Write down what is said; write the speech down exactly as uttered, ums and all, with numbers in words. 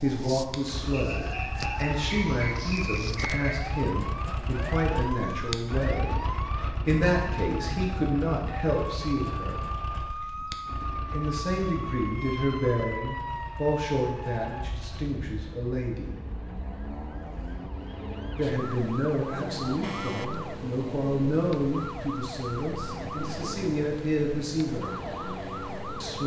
His walk was slow, and she ran easily past him in quite a natural way. In that case, he could not help seeing her. In the same degree did her bearing fall short of that which distinguishes a lady. There had been no absolute fault, no quarrel known to the servants, and Cecilia appeared to receive her.